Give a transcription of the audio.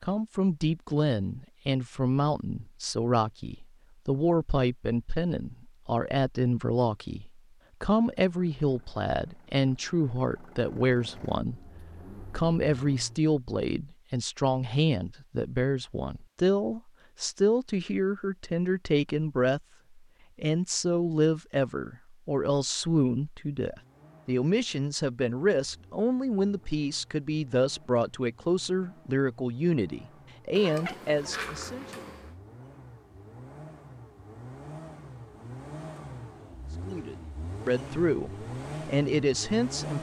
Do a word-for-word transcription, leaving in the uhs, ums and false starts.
come from deep glen and from mountain so rocky. The warpipe and pennon are at Inverlochie. Come every hill-plaid and true heart that wears one. Come every steel blade and strong hand that bears one. Still, still to hear her tender taken breath, and so live ever, or else swoon to death. The omissions have been risked only when the piece could be thus brought to a closer lyrical unity, and as essential. Excluded, read through, and it is hence